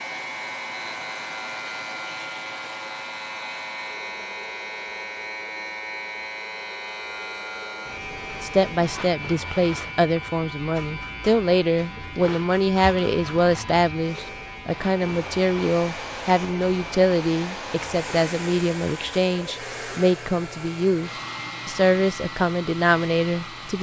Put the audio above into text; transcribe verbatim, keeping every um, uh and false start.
Step-by-step displaced other forms of money. Still later, when the money habit is well established, a kind of material having no utility except as a medium of exchange may come to be used, service a common denominator to